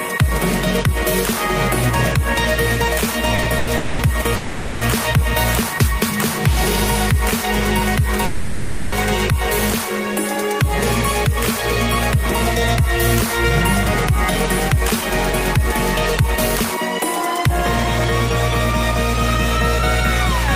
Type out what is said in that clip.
(no speech)